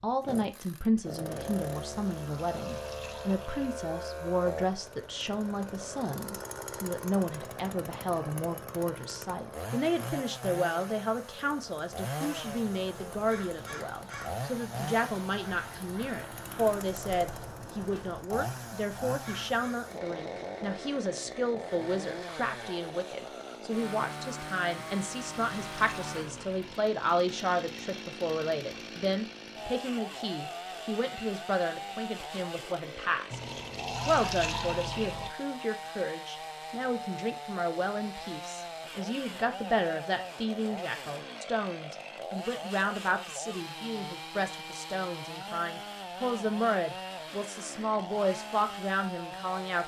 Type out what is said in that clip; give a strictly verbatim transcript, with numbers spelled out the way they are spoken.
All the knights and princes of the kingdom were summoned to the wedding, and the princess wore a dress that shone like the sun, so that no one had ever beheld a more gorgeous sight. When they had finished their well, they held a council as to who should be made the guardian of the well, so that the jackal might not come near it. For, they said, he would not work, therefore he shall not drink. Now he was a skillful wizard, crafty and wicked, so he watched his time and ceased not his practices till he played Ali Shar the trick before related. Then, taking the key, he went to his brother and acquainted him with what had passed. Well done, Tortoise, you have proved your courage. Now we can drink from our well in peace, as you have got the better of that thieving jackal. Stones, and went round about the city, beating his breast with the stones, and crying, Hos the Murid, whilst the small boys flocked round him, calling out,